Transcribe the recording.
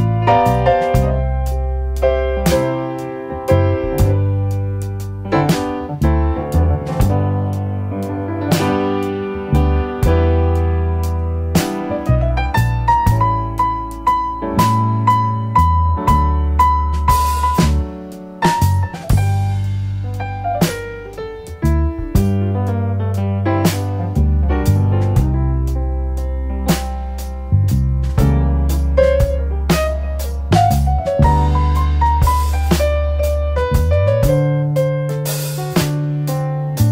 (no speech)